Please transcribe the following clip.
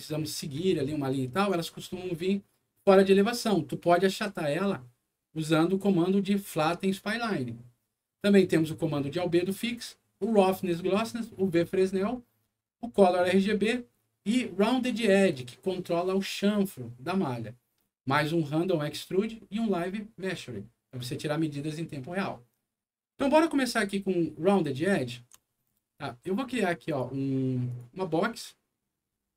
precisamos seguir ali uma linha e tal, elas costumam vir fora de elevação. Tu pode achatar ela usando o comando de Flatten Spline. Também temos o comando de Albedo Fix, o Roughness Glossiness, o V-Fresnel, o Color RGB e Rounded Edge, que controla o chanfro da malha. Mais um Random Extrude e um Live Measuring, para você tirar medidas em tempo real. Então, bora começar aqui com Rounded Edge. Tá? Eu vou criar aqui ó, uma box.